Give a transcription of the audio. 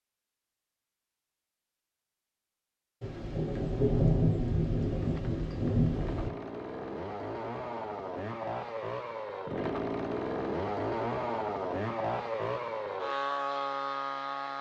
(no speech)